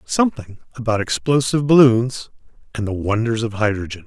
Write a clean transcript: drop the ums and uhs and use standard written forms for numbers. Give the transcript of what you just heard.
something about explosive balloons and the wonders of hydrogen.